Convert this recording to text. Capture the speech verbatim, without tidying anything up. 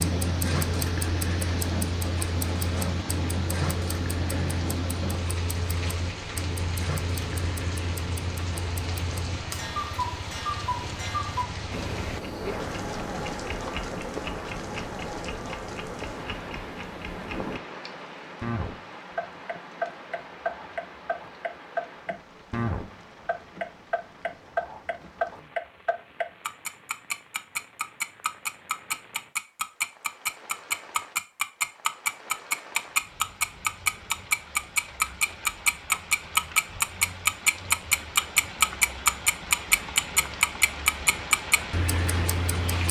(no speech)